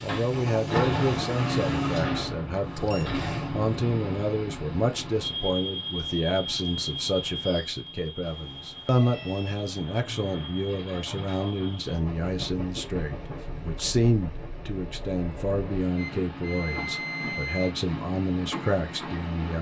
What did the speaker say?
Although we had very good sunset effects at Hut Point, Ponting and others were much disappointed with the absence of such effects at Cape Evans. On the summit one has an excellent view of our surroundings and the ice in the strait, which seemed to extend far beyond Cape Royds, but had some ominous cracks beyond the